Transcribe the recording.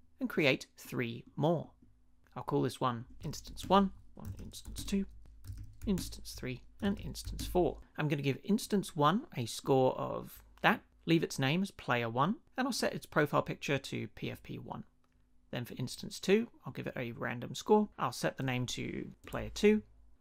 and create 3 more. I'll call this one instance 1, one instance 2, instance 3, and instance 4. I'm going to give instance 1 a score of that, leave its name as player 1, and I'll set its profile picture to PFP1. Then for instance 2, I'll give it a random score. I'll set the name to player 2,